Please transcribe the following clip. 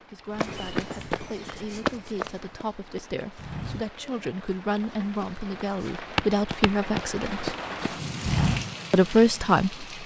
His grandfather had placed a little gate at the top of the stair, so that children could run and romp in the gallery without fear of accident. For the first time,